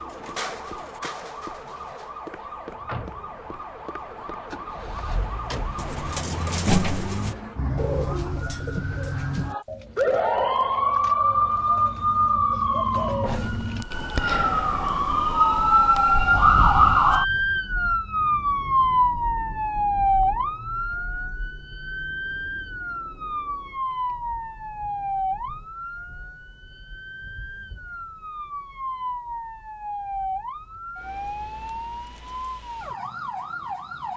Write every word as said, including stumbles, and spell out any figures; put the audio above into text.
(no speech)